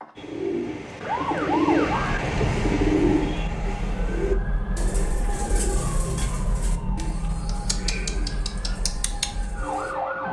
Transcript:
(no speech)